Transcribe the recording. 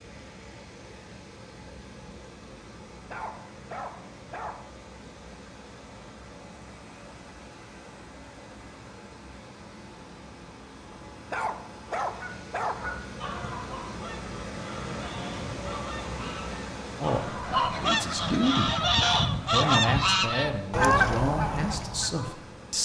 What's his duty? Everyone acts bad and lives wrong has to suffer.